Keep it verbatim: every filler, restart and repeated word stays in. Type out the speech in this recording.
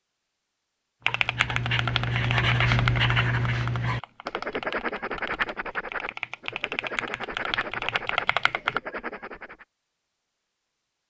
(no speech)